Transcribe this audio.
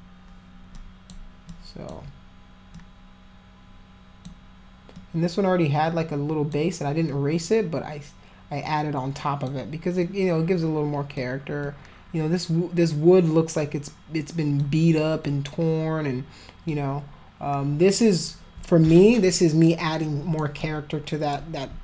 So, and this one already had like a little base, and I didn't erase it, but I added on top of it because it, you know, it gives a little more character. You know, this wood looks like it's been beat up and torn, and you know, this is, for me, this is me adding more character to that